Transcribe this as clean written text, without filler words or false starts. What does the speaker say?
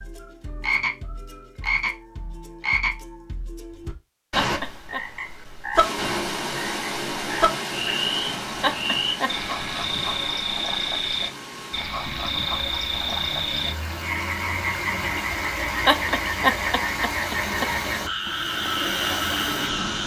(no speech)